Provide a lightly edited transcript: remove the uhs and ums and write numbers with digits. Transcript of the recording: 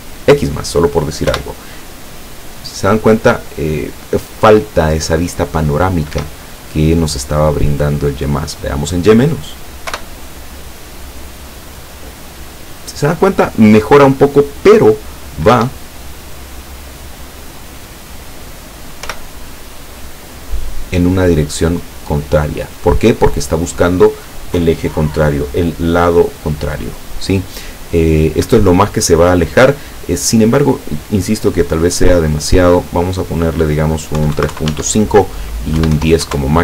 X más, solo por decir algo. Si se dan cuenta, falta esa vista panorámica que nos estaba brindando el Y más. Veamos en Y menos. Si se dan cuenta, mejora un poco, pero va en una dirección contraria. ¿Por qué? Porque está buscando el eje contrario, el lado contrario, ¿sí? Esto es lo más que se va a alejar. Sin embargo, insisto que tal vez sea demasiado. Vamos a ponerle, digamos, un 3.5 y un 10 como máximo.